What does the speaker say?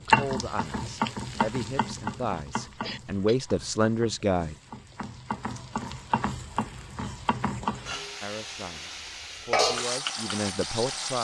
cold eyes, heavy hips and thighs, and waist of slenderest guide. Aristide, for she was, even as the poet cried,